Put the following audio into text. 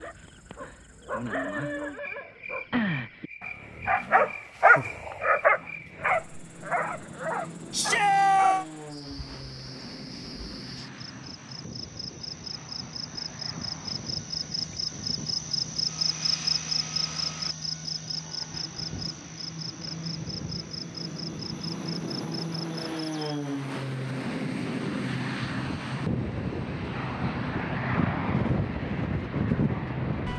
(no speech)